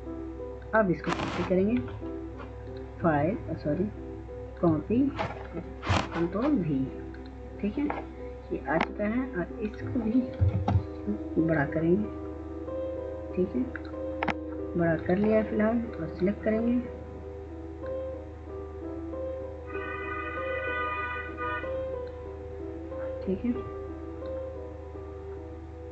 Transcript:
अब इसको कॉपी करेंगे, कॉपी कंट्रोल V, ठीक है, ये आ चुका है। और इसको भी बड़ा करेंगे, ठीक है, बड़ा कर लिया फिलहाल, और सिलेक्ट करेंगे, ठीक है।